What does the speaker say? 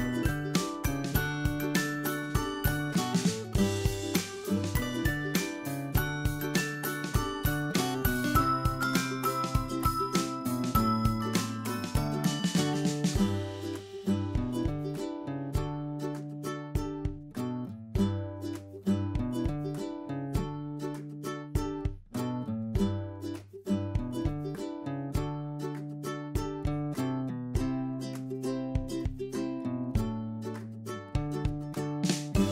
(no speech)